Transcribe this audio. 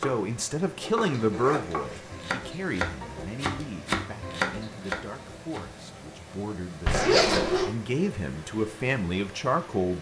So instead of killing the bird boy, he carried him many leagues back into the dark forest which bordered the sea and gave him to a family of charcoal